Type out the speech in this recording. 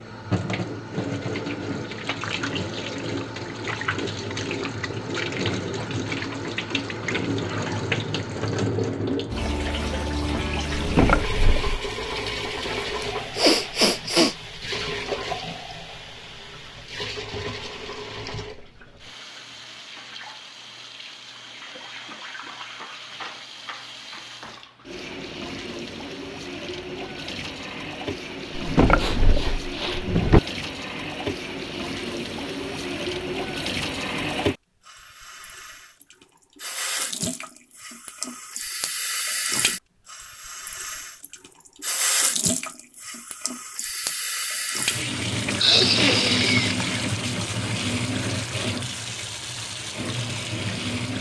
(no speech)